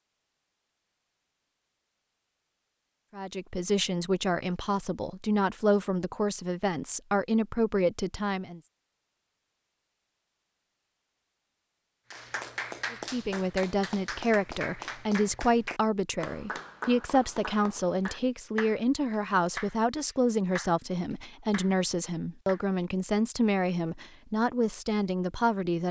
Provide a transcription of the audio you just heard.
Tragic positions which are impossible, do not flow from the course of events, are inappropriate to time and keeping with their definite character, and is quite arbitrary. He accepts the counsel and takes Lear into her house without disclosing herself to him, and nurses him. Pilgrim and consents to marry him, notwithstanding the poverty that